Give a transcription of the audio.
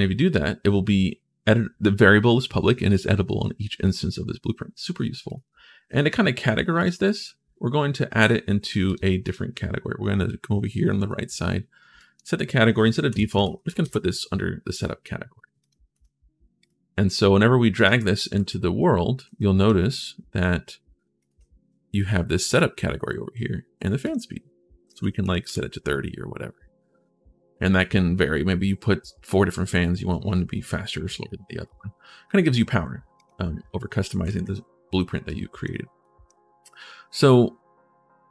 If you do that, it will be the variable is public and is editable on each instance of this blueprint. Super useful. And to kind of categorize this, we're going to add it into a different category. We're going to come over here on the right side, set the category. Instead of default, we're just going to put this under the setup category. And so whenever we drag this into the world, you'll notice that you have this setup category over here and the fan speed. So we can like set it to 30 or whatever. And that can vary. Maybe you put 4 different fans. You want one to be faster or slower than the other one. Kind of gives you power over customizing the blueprint that you created. So